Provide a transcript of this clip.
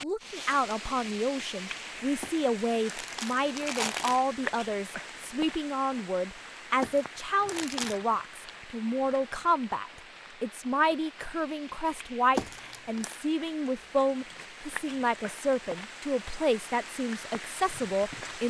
Looking out upon the ocean, we see a wave mightier than all the others sweeping onward as if challenging the rocks to mortal combat, its mighty curving crest white and seething with foam, hissing like a serpent to a place that seems accessible in